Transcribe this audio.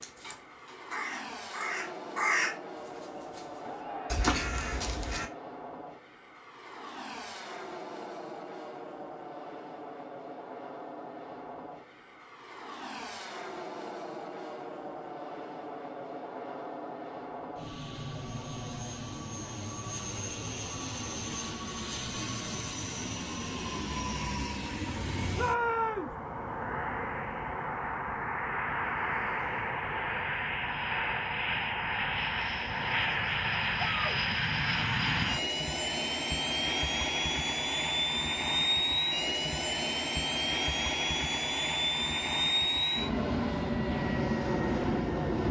(no speech)